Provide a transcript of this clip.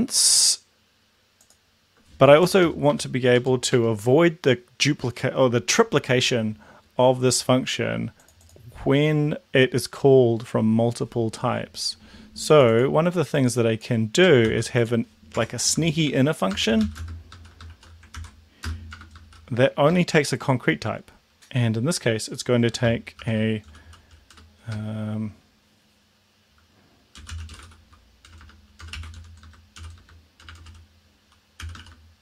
but I also want to be able to avoid the duplicate or the triplication of this function when it is called from multiple types. So one of the things that I can do is have like a sneaky inner function that only takes a concrete type. And in this case, it's going to take a